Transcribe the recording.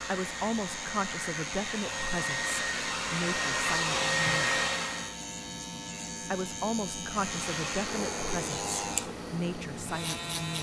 I was almost conscious of a definite presence, naked, silent, and near. I was almost conscious of a definite presence, nature, silent, and near.